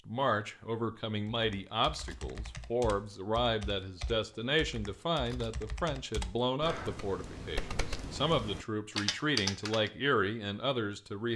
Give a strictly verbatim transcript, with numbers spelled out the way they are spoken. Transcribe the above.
march, overcoming mighty obstacles, Forbes arrived at his destination to find that the French had blown up the fortifications, some of the troops retreating to Lake Erie and others to re